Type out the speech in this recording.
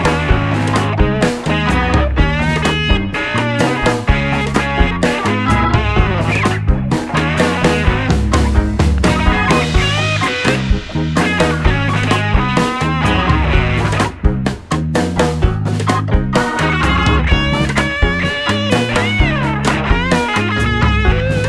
(no speech)